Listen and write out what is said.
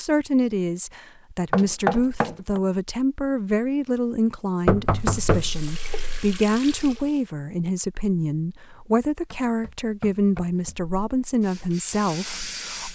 Certain it is that Mr. Booth, though of a temper very little inclined to suspicion, began to waver in his opinion whether the character given by Mr. Robinson of himself,